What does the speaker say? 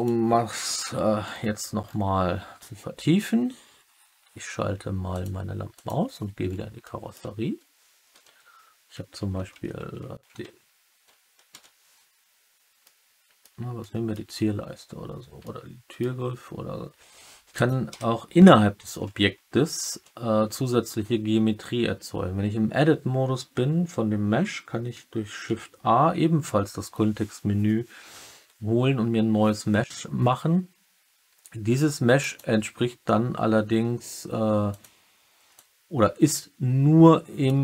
Um es jetzt nochmal zu vertiefen, ich schalte mal meine Lampen aus und gehe wieder in die Karosserie. Ich habe zum Beispiel den, was nehmen wir, die Zierleiste oder so, oder die Türgriff, oder kann auch innerhalb des Objektes zusätzliche Geometrie erzeugen. Wenn ich im Edit-Modus bin von dem Mesh, kann ich durch Shift A ebenfalls das Kontextmenü holen und mir ein neues Mesh machen. Dieses Mesh entspricht dann allerdings oder ist nur im